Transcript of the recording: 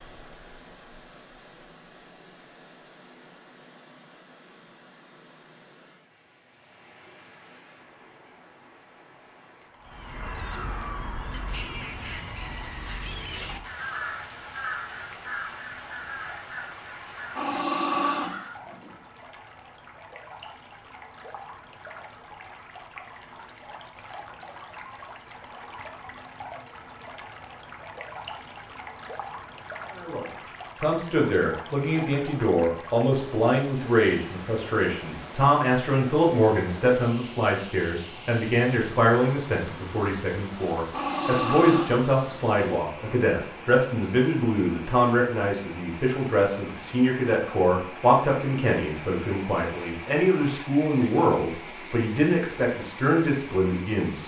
Tom stood there, looking at the empty door, almost blind with rage and frustration. Tom, Astro, and Philip Morgan stepped onto the slide stairs and began their spiraling ascent to the 42nd floor. As the boys jumped off the slidewalk, a cadet, dressed in the vivid blue that Tom recognized as the official dress of the Senior Cadet Corps, walked up to McKenny and spoke to him quietly. Any other school in the world, but he didn't expect the stern discipline that begins